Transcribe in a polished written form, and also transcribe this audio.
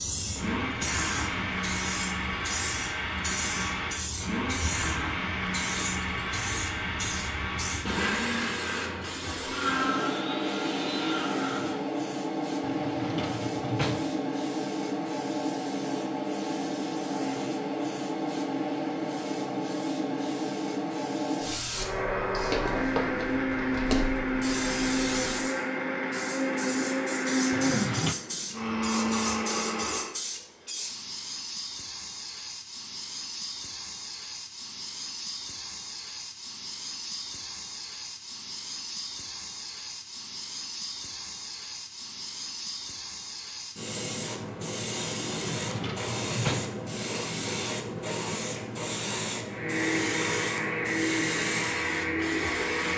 (no speech)